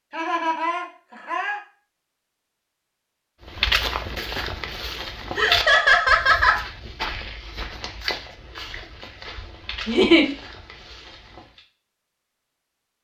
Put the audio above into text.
(no speech)